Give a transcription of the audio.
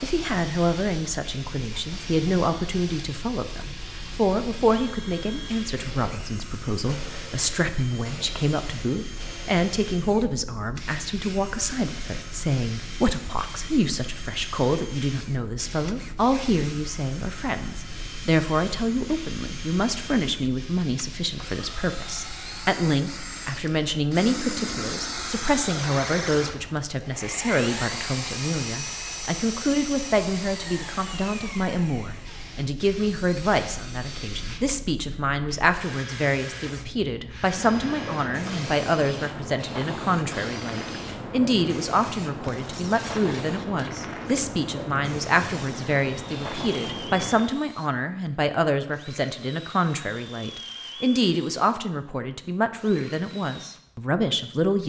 If he had, however, any such inclinations, he had no opportunity to follow them, for before he could make any answer to Robinson's proposal, a strapping wench came up to Booth, and taking hold of his arm, asked him to walk aside with her, saying, "What a pox, are you such a fresh coal that you do not know this fellow? All here, you say, are friends. Therefore I tell you openly, you must furnish me with money sufficient for this purpose." At length, after mentioning many particulars, suppressing, however, those which must have necessarily brought home to Amelia, I concluded with begging her to be the confidante of my amour, and to give me her advice on that occasion. This speech of mine was afterwards variously repeated, by some to my honor, and by others represented in a contrary light. Indeed, it was often reported to be much ruder than it was. This speech of mine was afterwards variously repeated, by some to my honor, and by others represented in a contrary light. Indeed, it was often reported to be much ruder than it was. Rubbish of little use.